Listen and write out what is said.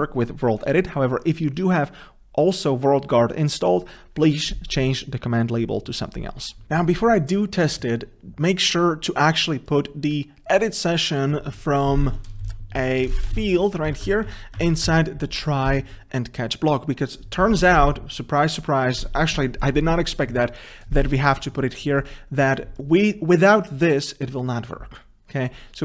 work with WorldEdit. However, if you do have also WorldGuard installed, please change the command label to something else. Now, before I do test it, make sure to actually put the edit session from a field right here inside the try and catch block, because it turns out, surprise, surprise, actually I did not expect that we have to put it here, that without this, it will not work. Okay, so